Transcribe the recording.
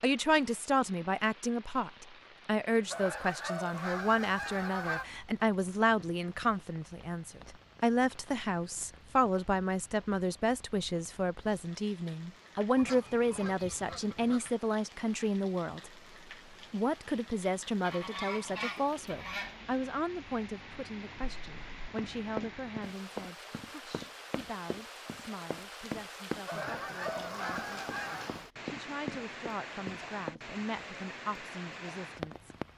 Are you trying to startle me by acting a part? I urged those questions on her one after another, and I was loudly and confidently answered. I left the house, followed by my stepmother's best wishes for a pleasant evening. I wonder if there is another such in any civilized country in the world. What could have possessed her mother to tell her such a falsehood? I was on the point of putting the question when she held up her hand and said, "Hush." He bowed, smiled, possessed himself abruptly of my hand. She tried to withdraw it from his grasp and met with an obstinate resistance.